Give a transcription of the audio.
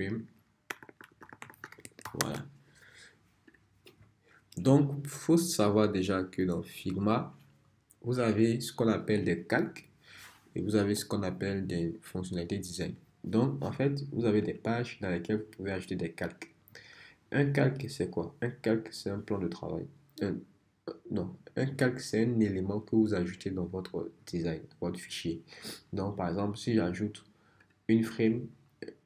Voilà. Donc, il faut savoir déjà que dans Figma, vous avez ce qu'on appelle des calques et vous avez ce qu'on appelle des fonctionnalités design. Donc, en fait, vous avez des pages dans lesquelles vous pouvez ajouter des calques. Un calque, c'est quoi? Un calque, c'est un plan de travail. Un calque, c'est un élément que vous ajoutez dans votre design, votre fichier. Donc, par exemple, si j'ajoute une frame,